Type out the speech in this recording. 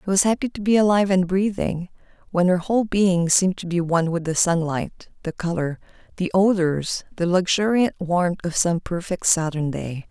He was happy to be alive and breathing, when her whole being seemed to be one with the sunlight, the color, the odors, the luxuriant warmth of some perfect Saturn day.